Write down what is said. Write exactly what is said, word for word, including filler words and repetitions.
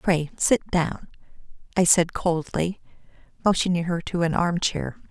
"Pray, sit down," I said coldly, motioning her to an armchair.